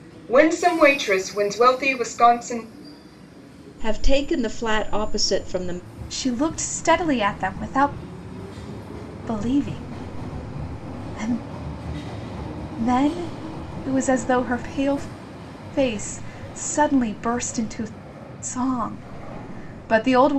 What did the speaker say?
Winsome waitress wins wealthy Wisconsin. Have taken the flat opposite from them. She looked steadily at them without believing. And then it was as though her pale face suddenly burst into song. But the old